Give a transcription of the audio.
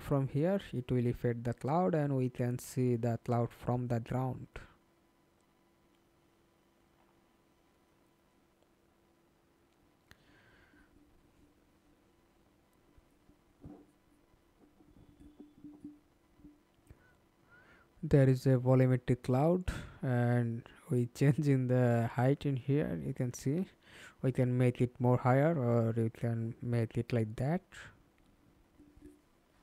from here it will effect the cloud, and we can see the cloud from the ground. There is a volumetric cloud, and we change in the height in here. You can see we can make it more higher, or you can make it like that.